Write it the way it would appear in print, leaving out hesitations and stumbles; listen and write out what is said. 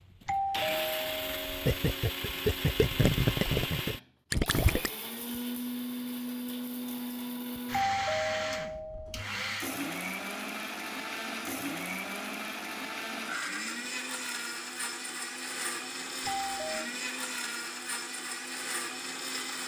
(no speech)